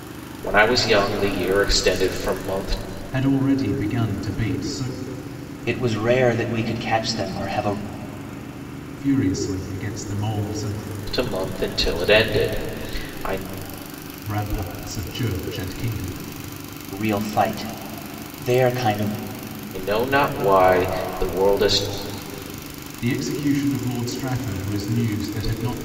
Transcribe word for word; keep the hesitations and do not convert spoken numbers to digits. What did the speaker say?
When I was young, the year extended from month had already begun to beat, so it was rare that we could catch them or have a furiously against the moles and to month until it ended. I ramparts of church and kingdom. A real fight. They are kind of I know not why the world is the execution of Lord Strafford was news that had not